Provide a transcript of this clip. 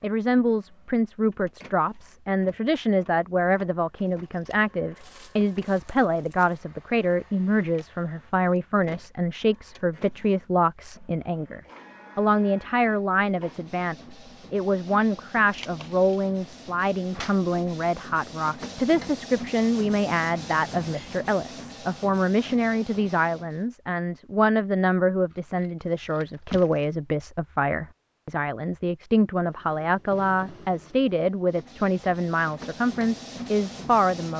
It resembles Prince Rupert's drops, and the tradition is that wherever the volcano becomes active, it is because Pele, the goddess of the crater, emerges from her fiery furnace and shakes her vitreous locks in anger. Along the entire line of its advance, it was one crash of rolling, sliding, tumbling, red-hot rock. To this description, we may add that of Mr. Ellis, a former missionary to these islands, and one of the number who have descended to the shores of Kilauea's abyss of fire. These islands, the extinct one of Haleakala, as stated, with its 27-mile circumference, is far the most